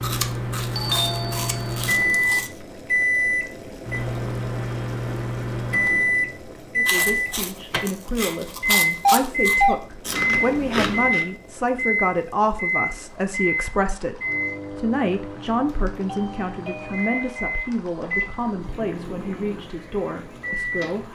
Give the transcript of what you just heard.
This speech in a querulous tone. I say took. When we had money, Cypher got it off of us, as he expressed it. Tonight, John Perkins encountered a tremendous upheaval of the commonplace when he reached his door. A spill,